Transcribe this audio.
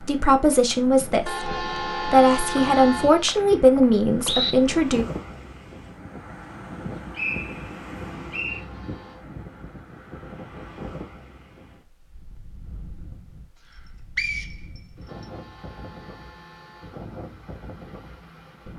The proposition was this, that as he had unfortunately been the means of introducing